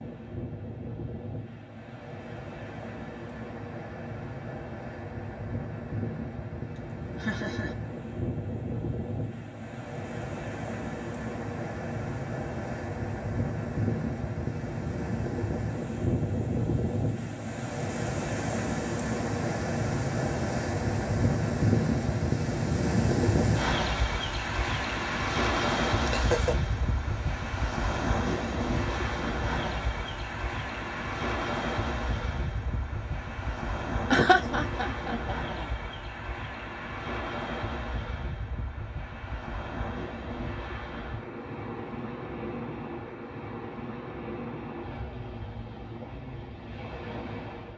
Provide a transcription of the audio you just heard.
(no speech)